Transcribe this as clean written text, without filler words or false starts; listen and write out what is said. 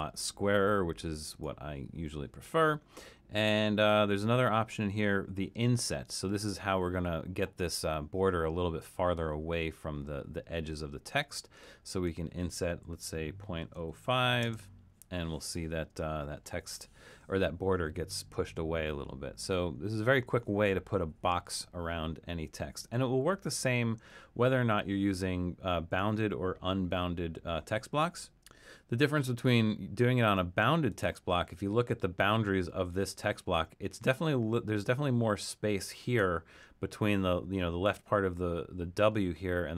square, which is what I usually prefer. And there's another option here, the inset. So this is how we're going to get this border a little bit farther away from the edges of the text. So we can inset, let's say 0.05, and we'll see that that text or that border gets pushed away a little bit. So this is a very quick way to put a box around any text. And it will work the same whether or not you're using bounded or unbounded text blocks. The difference between doing it on a bounded text block, if you look at the boundaries of this text block, it's definitely there's definitely more space here between the the left part of the W here and